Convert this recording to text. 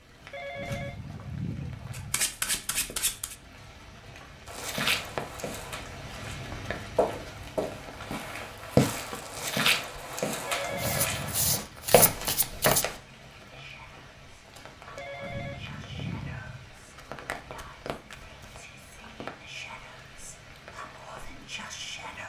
Just shadows.